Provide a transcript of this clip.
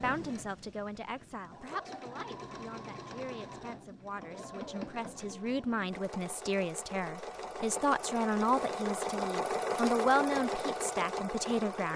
found himself to go into exile, perhaps with a life beyond that dreary expanse of waters which impressed his rude mind with mysterious terror. His thoughts ran on all that he was to leave, on the well-known peat stack and potato ground,